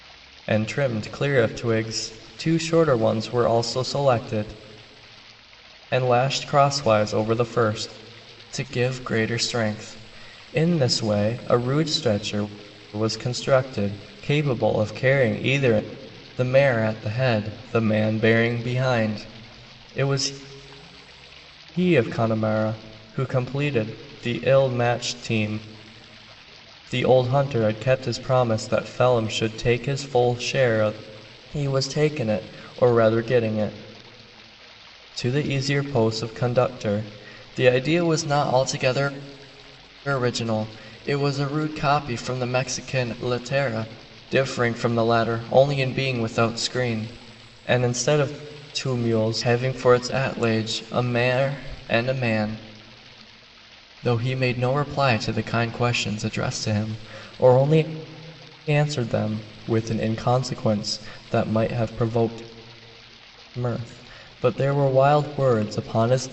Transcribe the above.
and trimmed clear of twigs. 2 shorter ones were also selected, and lashed crosswise over the first, to give greater strength. In this way a rude stretcher was constructed, capable of carrying either the mare at the head, the man bearing behind. It was he of Connemara who completed the ill-matched team. The old hunter had kept his promise that Phelim should take his full share of. He was taking it, or rather getting it, to the easier post of conductor. The idea was not altogether original. It was a rude copy from the Mexican Litera, differing from the latter only in being without screen, and instead of 2 mules having for its attelage a mare and a man. Though he made no reply to the kind questions addressed to him, or only answered them with an inconsequence that might have provoked mirth, but there were wild words upon his